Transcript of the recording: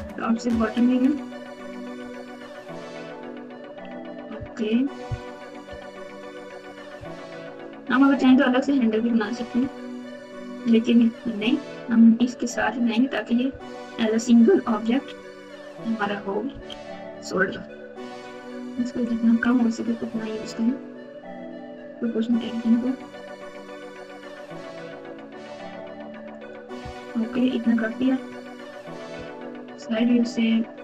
Top से bottom में ना। ओके, हम अगर चाहें तो अलग से हैंडल भी बना सकते हैं, लेकिन नहीं, हम इसके साथ बनाएंगे ताकि ये एज अ सिंगल ऑब्जेक्ट हमारा हो शोल्डर। इसको जितना कम हो सके उतना यूज करें प्रोपोर्शनल एडिटिंग को। ओके, इतना कर दिया। साइड व्यू से